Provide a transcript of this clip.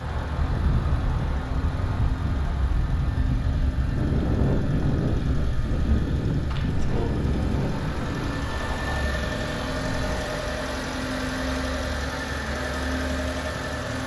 (no speech)